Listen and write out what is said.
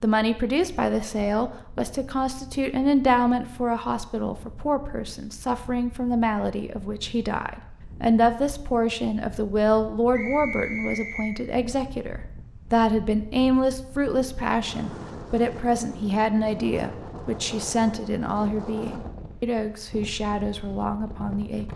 The money produced by the sale was to constitute an endowment for a hospital for poor persons suffering from the malady of which he died. And of this portion of the will, Lord Warburton was appointed executor. That had been aimless, fruitless passion, but at present he had an idea, which she scented in all her being. Great oaks whose shadows were long upon the acre.